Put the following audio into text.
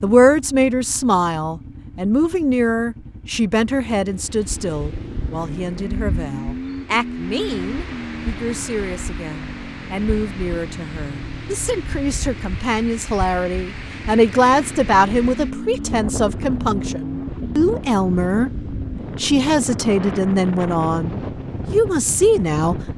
The words made her smile, and moving nearer, she bent her head and stood still while he undid her veil. Act mean? He grew serious again and moved nearer to her. This increased her companion's hilarity, and he glanced about him with a pretense of compunction. "You, Elmer?" She hesitated and then went on. "You must see now